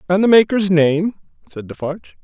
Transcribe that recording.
"And the maker's name?" said Defarge.